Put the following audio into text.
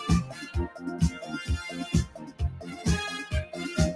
(no speech)